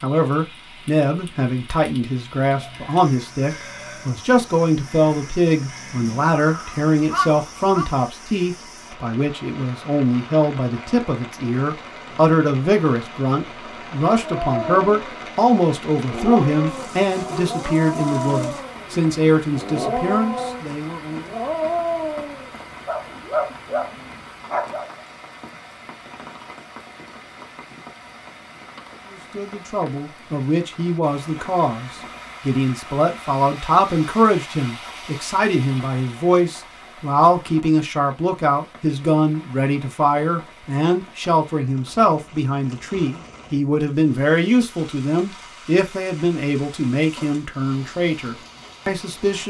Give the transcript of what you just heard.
However, Neb, having tightened his grasp on his stick, was just going to fell the pig when the latter, tearing itself from Top's teeth, by which it was only held by the tip of its ear, uttered a vigorous grunt, rushed upon Herbert, almost overthrew him, and disappeared in the wood. Since Ayrton's disappearance, they were only... understood the trouble of which he was the cause. Gideon Spilett followed Top, encouraged him, excited him by his voice, while keeping a sharp lookout, his gun ready to fire, and sheltering himself behind the tree. He would have been very useful to them if they had been able to make him turn traitor. My suspicion